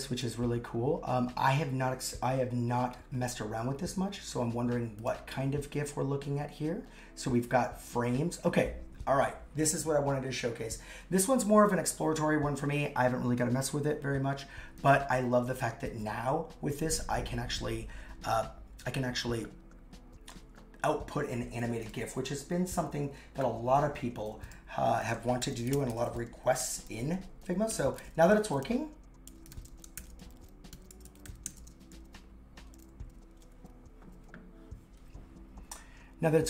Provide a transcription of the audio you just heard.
which is really cool. I have not messed around with this much, so I'm wondering what kind of GIF we're looking at here. So we've got frames. Okay, all right, this is what I wanted to showcase. This one's more of an exploratory one for me. I haven't really got to mess with it very much, but I love the fact that now with this, I can actually output an animated GIF, which has been something that a lot of people have wanted to do and a lot of requests in Figma. So now that it's working,